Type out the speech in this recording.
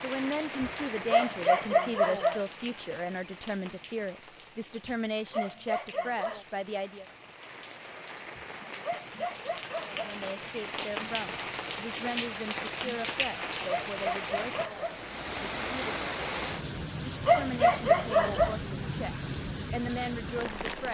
For when men can see the danger, they can see that there's still future and are determined to fear it. This determination is checked afresh by the idea when they escape therefrom. This renders them secure afresh, therefore they rejoice. This determination is taken forth with check, and the man rejoices afresh.